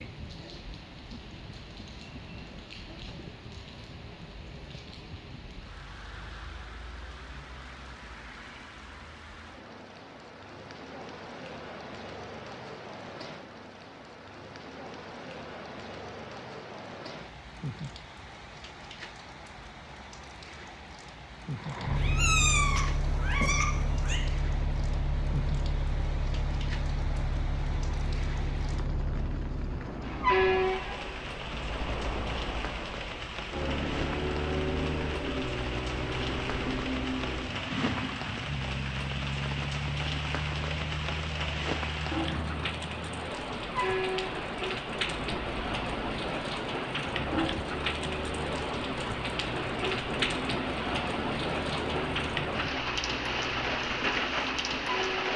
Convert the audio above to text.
(no speech)